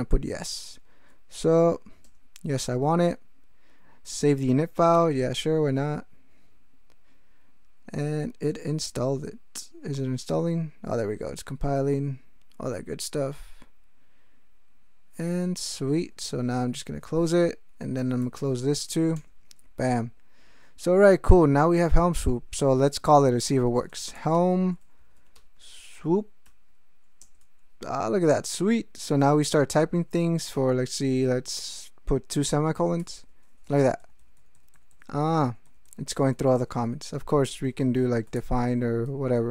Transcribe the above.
and put yes. So yes, I want it. Save the init file. Yeah, sure, why not? And it installed it. Is it installing? Oh, there we go. It's compiling. All that good stuff. And sweet. So now I'm just gonna close it, and then I'm gonna close this too. Bam. So alright, cool. Now we have Helm Swoop. So let's call it to see if it works. Helm Swoop. Look at that, sweet. So now we start typing things for, let's see, let's put 2 semicolons. Look at that. It's going through all the comments. Of course, we can do like define or whatever.